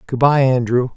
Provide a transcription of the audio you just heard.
Goodbye, Andrew.